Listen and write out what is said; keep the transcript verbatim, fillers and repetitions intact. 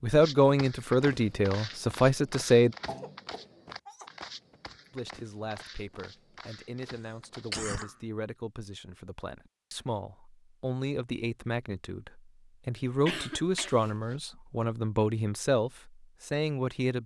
Without going into further detail, suffice it to say, published his last paper, and in it announced to the world his theoretical position for the planet. Small, only of the eighth magnitude, and he wrote to two astronomers, one of them Bode himself, saying what he had observed.